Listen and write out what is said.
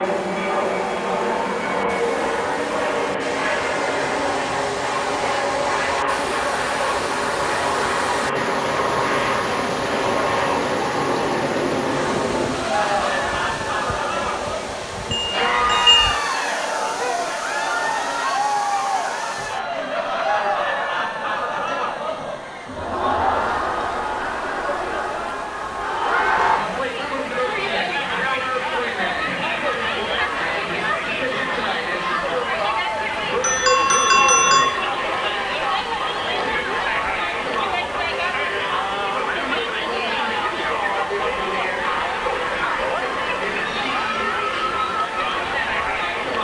(no speech)